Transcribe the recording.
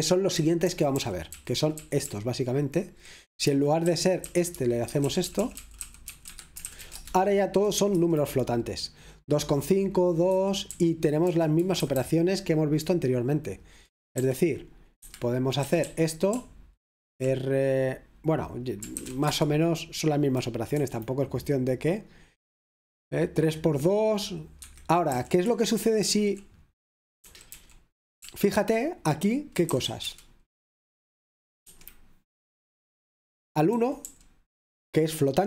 son los siguientes que vamos a ver, que son estos básicamente. Si en lugar de ser este le hacemos esto, ahora ya todos son números flotantes. 2,5, 2 y tenemos las mismas operaciones que hemos visto anteriormente. Es decir, podemos hacer esto, bueno, más o menos son las mismas operaciones, tampoco es cuestión de que 3 por 2. Ahora, ¿qué es lo que sucede si... Fíjate aquí qué cosas. Al 1, que es flotante,